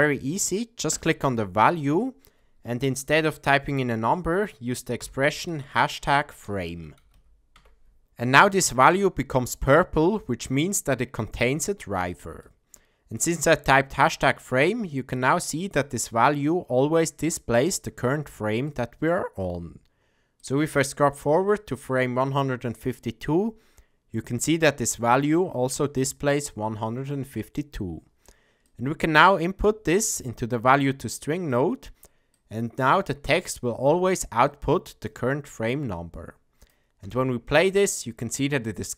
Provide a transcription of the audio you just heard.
Very easy, just click on the value and instead of typing in a number, use the expression #frame. And now this value becomes purple, which means that it contains a driver. And since I typed #frame, you can now see that this value always displays the current frame that we are on. So if I scrub forward to frame 152, you can see that this value also displays 152. And we can now input this into the value to string node, and now the text will always output the current frame number. And when we play this, you can see that it is